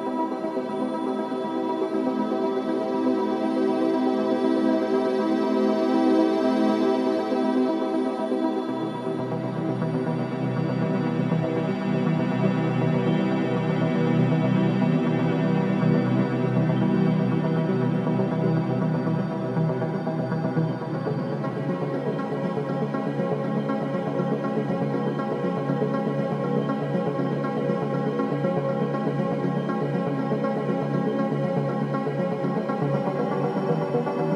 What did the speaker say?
(no speech)